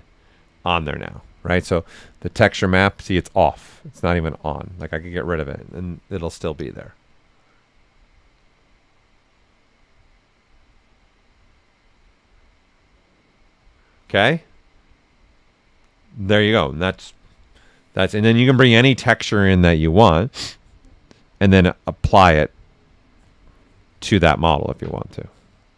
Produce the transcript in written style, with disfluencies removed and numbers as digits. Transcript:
on there now, right? So the texture map, see, it's off. It's not even on. Like I could get rid of it and it'll still be there. Okay. There you go. And that's and then you can bring any texture in that you want and then apply it to that model if you want to.